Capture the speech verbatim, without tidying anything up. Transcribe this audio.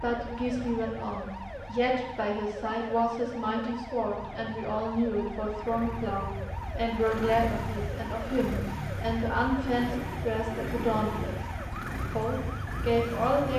but Gisli went on. Yet by his side was his mighty sword, and we all knew it for Stormcloud, and were glad of it and of him, and the unfenced breast that adorned it. Folk gave all their